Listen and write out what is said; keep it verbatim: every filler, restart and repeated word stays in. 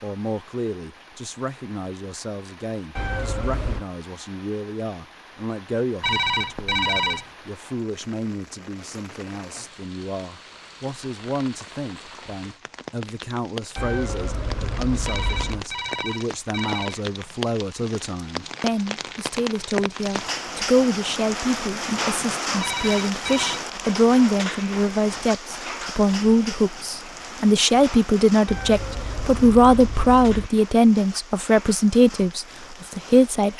or more clearly, just recognise yourselves again. Just recognise what you really are, and let go your hypocritical endeavours, your foolish mania to be something else than you are. What is one to think, then, of the countless phrases of unselfishness with which their mouths overflow at other times? Then, as tale is told here, to go with the shell people and assist in spearing fish, or drawing them from the river's depths upon rude hooks. And the shell people did not object, but were rather proud of the attendance of representatives of the hillside